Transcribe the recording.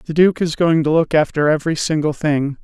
The Duke is going to look after every single thing.